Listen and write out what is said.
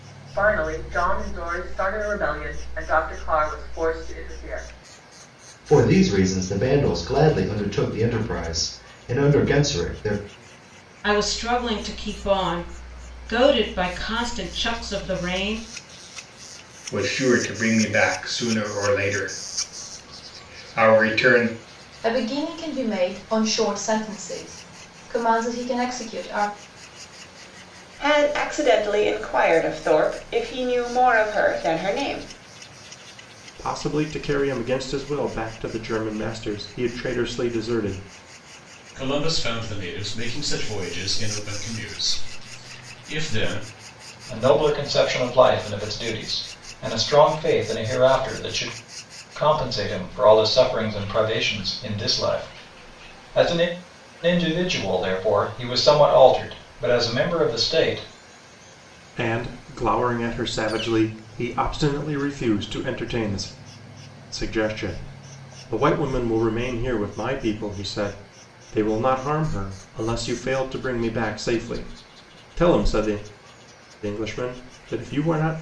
Finally, John and Doris started a rebellion, and Dr. Carr was forced to interfere. For these reasons, the Vandals gladly undertook the enterprise, and under Genseric, I was struggling to keep on, goaded by constant chucks of the rain, was sure to bring me back sooner or later. Our return. A beginning can be made on short sentences, commands that he can execute are. Had accidentally inquired of Thorpe if he knew more of her than her name. Possibly to carry him against his will back to the German masters he had traitorously deserted. Columbus found the natives making such voyages in open canoes. If then, a nobler conception of life and of its duties, and a strong faith in a hereafter that should compensate him for all his sufferings and privations in this life. As an individual, therefore, he was somewhat altered, but as a member of the state. And, glowering at her savagely, he obstinately refused to entertain this suggestion. The white woman will remain here with my people, he said. They will not harm her unless you fail to bring me back safely. Tell him, said the Englishman, that if you are not